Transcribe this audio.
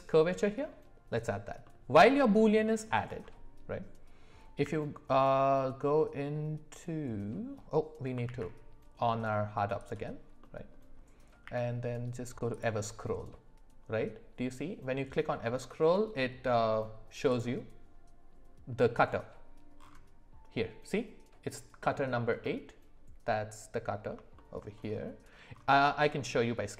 curvature here. Let's add that. While your Boolean is added, right? If you go into, we need to on our hard ops again, right? And then just go to ever scroll, right? Do you see when you click on ever scroll, it shows you the cutter here. See, it's cutter number 8. That's the cutter over here. I can show you by